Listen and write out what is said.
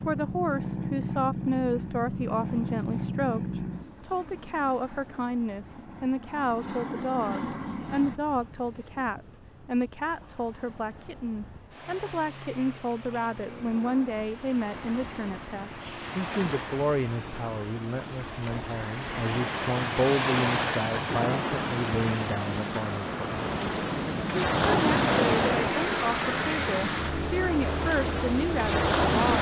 For the horse, whose soft nose Dorothy often gently stroked, told the cow of her kindness, and the cow told the dog, and the dog told the cat, and the cat told her black kitten, and the black kitten told the rabbit when one day they met in the turnip patch. He seemed to glory in his power, relentless and untiring, as he swung boldly in the sky, triumphantly laying down the farmer's horse. The next day the egg went off the table, fearing at first the new rabbit would fly,